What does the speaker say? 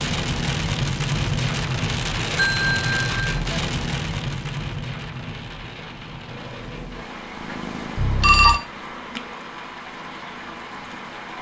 (no speech)